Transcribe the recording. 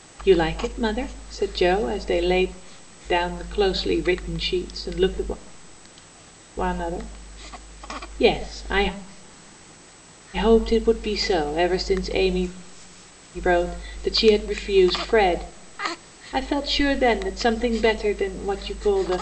"You like it, Mother?" said Joe, as they laid down the closely written sheets and looked at one another. "Yes, I hoped it would be so ever since Amy wrote that she had refused Fred. I felt sure then that something better than what you call the